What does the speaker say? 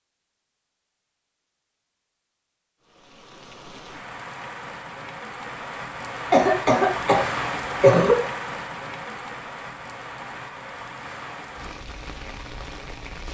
(no speech)